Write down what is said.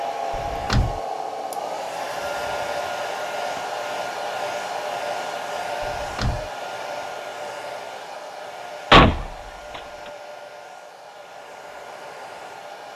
(no speech)